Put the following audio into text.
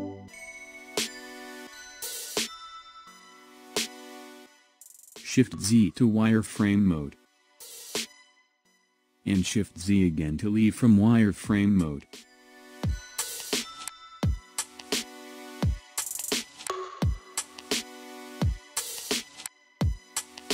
Shift-Z to wireframe mode. And Shift-Z again to leave from wireframe mode.